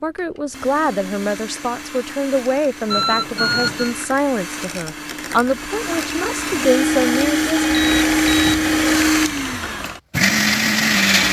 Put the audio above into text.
Margaret was glad that her mother's thoughts were turned away from the fact of her husband's silence to her, on the point which must have been so near his.